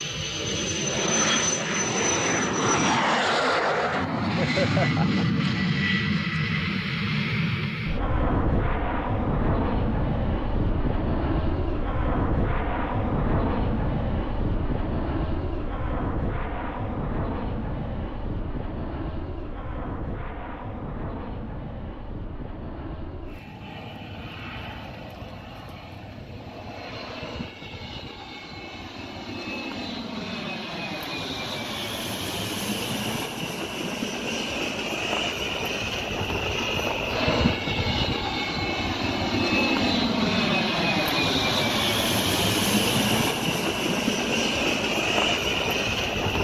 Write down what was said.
(no speech)